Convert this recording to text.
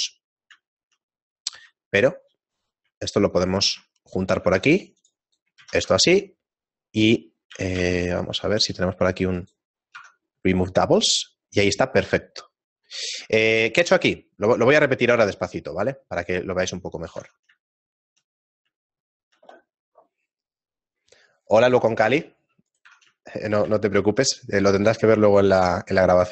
Pero esto lo podemos juntar por aquí, esto así, y vamos a ver si tenemos por aquí un remove doubles, y ahí está perfecto. ¿Qué he hecho aquí? Lo voy a repetir ahora despacito, ¿vale? Para que lo veáis un poco mejor. Hola, Luconcali. No te preocupes, lo tendrás que ver luego en la grabación.